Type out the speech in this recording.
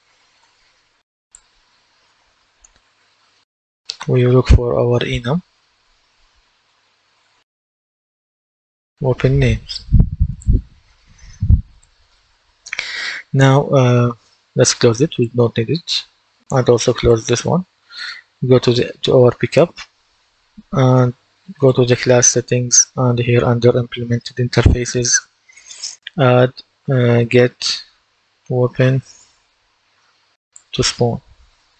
We look for our enum. Open names. Now let's close it. We don't need it. And also close this one. Go to our pickup and go to the class settings, and here under implemented interfaces, add get open to spawn.